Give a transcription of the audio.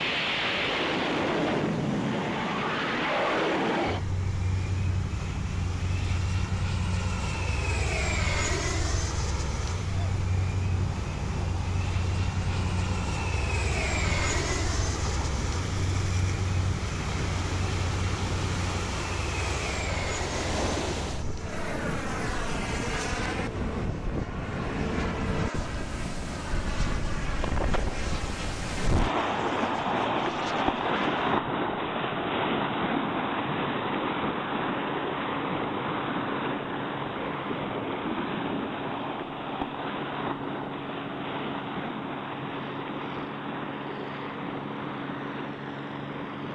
(no speech)